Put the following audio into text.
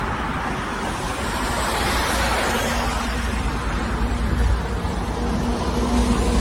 (no speech)